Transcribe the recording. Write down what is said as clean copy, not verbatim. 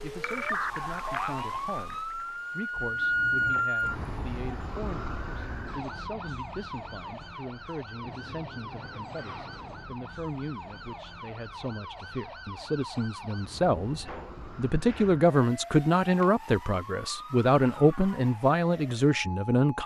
If associates could not be found at home, recourse would be had to the aid of foreign leaders, who would seldom be disinclined to encouraging the dissensions of the Confederacy from the firm union of which they had so much to fear. The citizens themselves, the particular governments could not interrupt their progress without an open and violent exertion of an